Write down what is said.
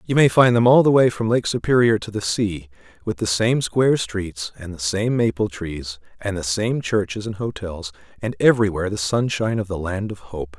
You may find them all the way from Lake Superior to the sea, with the same square streets and the same maple trees and the same churches and hotels, and everywhere the sunshine of the land of hope.